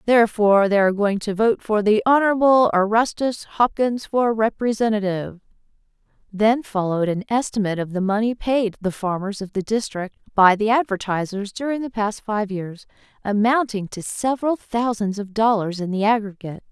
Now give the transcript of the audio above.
Therefore, they are going to vote for the Honorable Erastus Hopkins for representative. Then followed an estimate of the money paid the farmers of the district by the advertisers during the past 5 years, amounting to several thousands of dollars in the aggregate.